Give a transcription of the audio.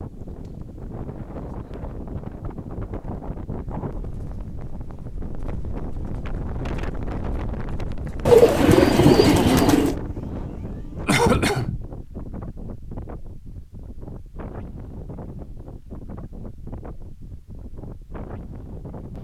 (no speech)